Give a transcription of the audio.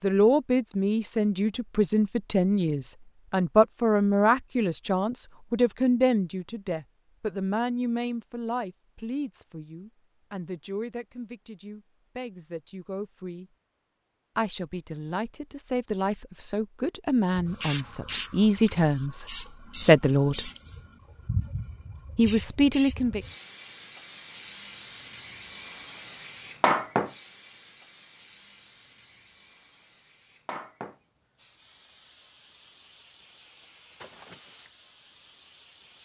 The law bids me send you to prison for 10 years, and but for a miraculous chance would have condemned you to death. But the man you maimed for life pleads for you, and the jury that convicted you begs that you go free." "I shall be delighted to save the life of so good a man on such easy terms," said the Lord. He was speedily convicted.